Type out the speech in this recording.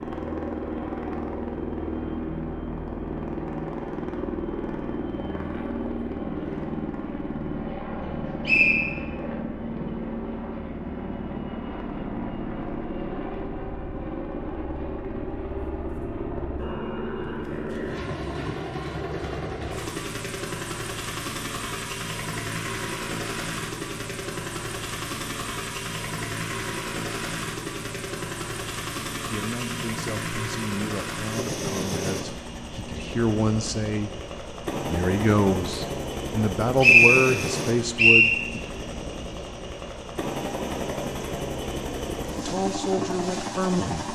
Hear one say, "There he goes." In the battle blur, his face would. The tall soldier went firmly